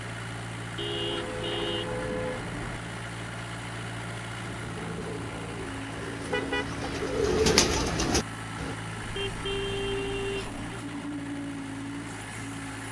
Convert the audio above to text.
(no speech)